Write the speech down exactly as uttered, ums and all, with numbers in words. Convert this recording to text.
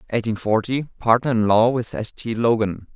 eighteen forty, partnered-in-law with S T Logan.